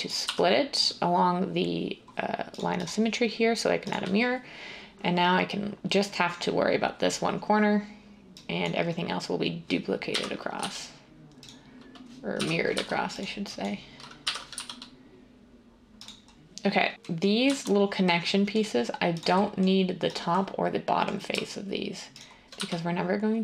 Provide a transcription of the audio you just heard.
to split it along the line of symmetry here so I can add a mirror. And now I can just have to worry about this one corner, and everything else will be duplicated across, or mirrored across, I should say. Okay, these little connection pieces, I don't need the top or the bottom face of these because we're never going